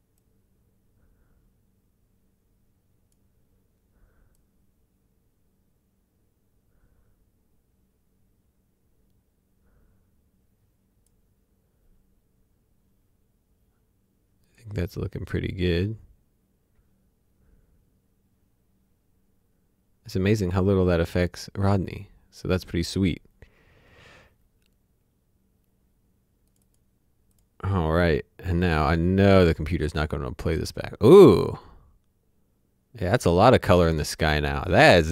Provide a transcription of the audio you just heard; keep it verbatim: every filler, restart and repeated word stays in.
I think that's looking pretty good. It's amazing how little that affects Rodney. So that's pretty sweet. All right. And now I know the computer's not going to play this back. Ooh. Yeah, that's a lot of color in the sky now. That is